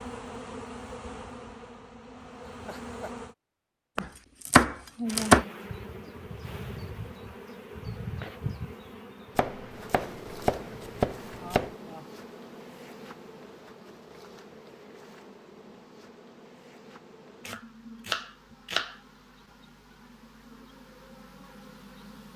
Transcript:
(no speech)